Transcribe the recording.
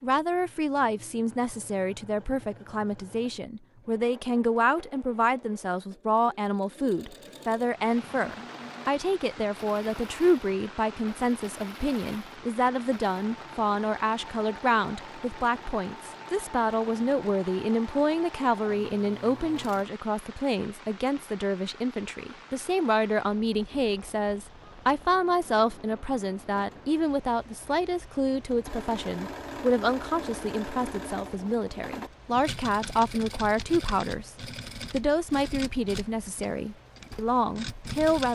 Rather, a free life seems necessary to their perfect acclimatization, where they can go out and provide themselves with raw animal food, feather and fur. I take it, therefore, that the true breed, by consensus of opinion, is that of the dun, fawn, or ash-colored ground, with black points. This battle was noteworthy in employing the cavalry in an open charge across the plains against the dervish infantry. The same writer on meeting Haig says, "I found myself in a presence that, even without the slightest clue to its profession, would have unconsciously impressed itself as military." Large cats often require 2 powders. The dose might be repeated if necessary. Long, pale